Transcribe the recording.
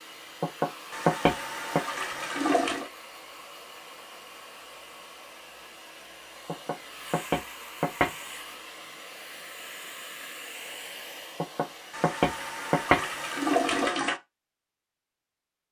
(no speech)